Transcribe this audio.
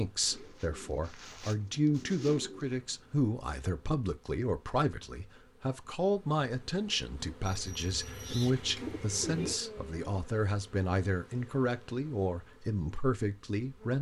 Thanks, therefore, are due to those critics who, either publicly or privately, have called my attention to passages in which the sense of the author has been either incorrectly or imperfectly rendered.